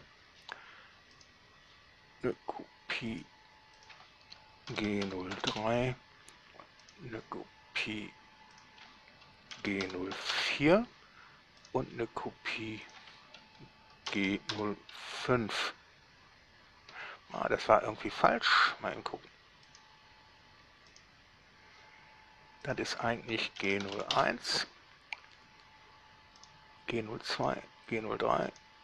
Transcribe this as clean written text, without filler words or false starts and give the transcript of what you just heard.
Eine Kopie G03, eine Kopie G04 und eine Kopie G05. Ah, das war irgendwie falsch. Mal gucken. Das ist eigentlich G01, G02, G03,